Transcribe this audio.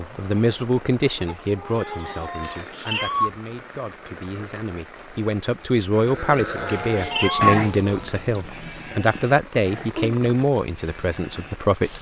of the miserable condition he had brought himself into, and that he had made God to be his enemy, he went up to his royal palace at Gibeah, which name denotes a hill. And after that day he came no more into the presence of the prophet.